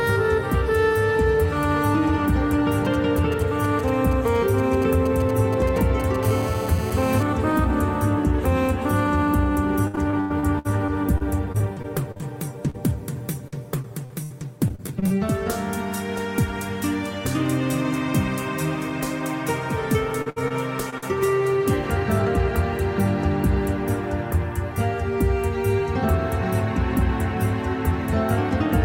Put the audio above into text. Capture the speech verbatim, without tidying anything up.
(no speech)